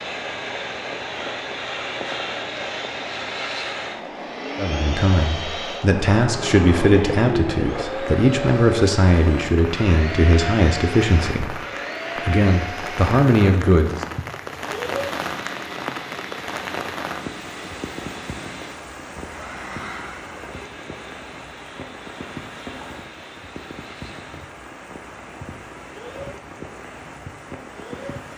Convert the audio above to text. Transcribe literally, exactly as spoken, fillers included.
Time. That tasks should be fitted to aptitudes that each member of society should attain to his highest efficiency. Again, the harmony of goods.